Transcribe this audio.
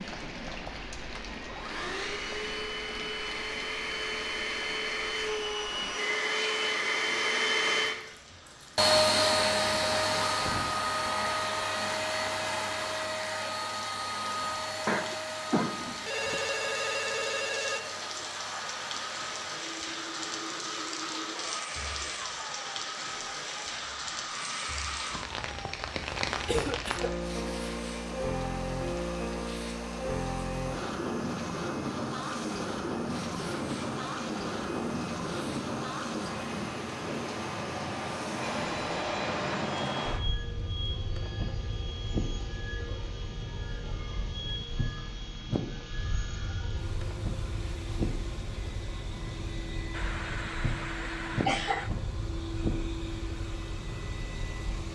(no speech)